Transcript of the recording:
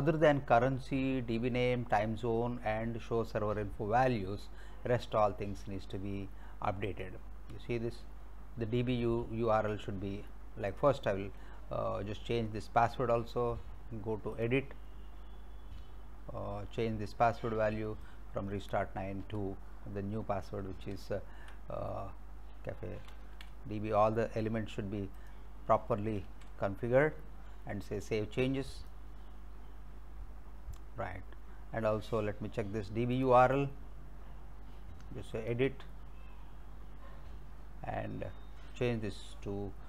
Other than currency, DB name, time zone and show server info values, rest all things needs to be updated. You see this, the DB URL should be like, first I will just change this password also, go to edit, change this password value from restart9 to the new password, which is cafe DB. All the elements should be properly configured, and say save changes, right. And also let me check this DB URL, just say edit and change this to